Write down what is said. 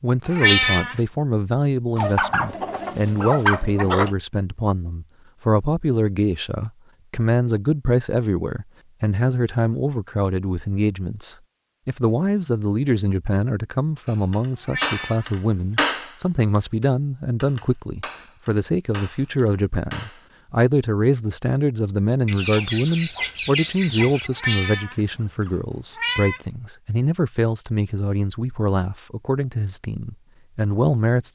When thoroughly taught, they form a valuable investment, and well repay the labor spent upon them, for a popular geisha commands a good price everywhere, and has her time overcrowded with engagements. If the wives of the leaders in Japan are to come from among such a class of women, something must be done, and done quickly, for the sake of the future of Japan, either to raise the standards of the men in regard to women, or to change the old system of education for girls. Bright things, and he never fails to make his audience weep or laugh according to his theme, and well merits